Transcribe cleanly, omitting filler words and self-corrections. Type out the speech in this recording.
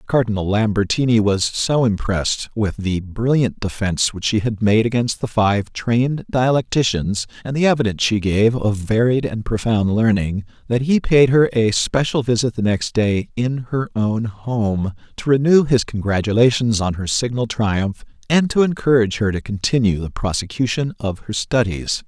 Cardinal Lambertini was so impressed with the brilliant defense which she had made against the 5 trained dialecticians and the evidence she gave of varied and profound learning that he paid her a special visit the next day in her own home to renew his congratulations on her signal triumph and to encourage her to continue the prosecution of her studies.